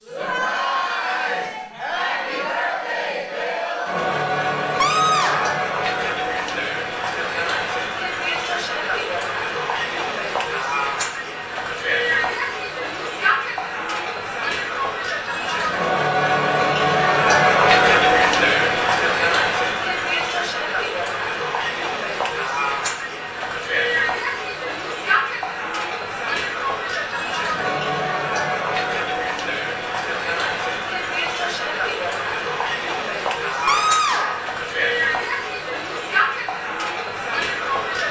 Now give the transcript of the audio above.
Surprise! Happy birthday, Bill!